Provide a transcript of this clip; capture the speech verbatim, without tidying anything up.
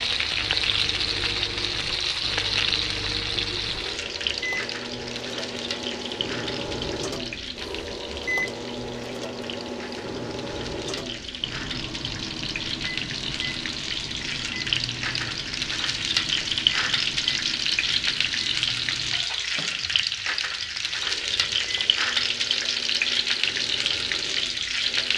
(no speech)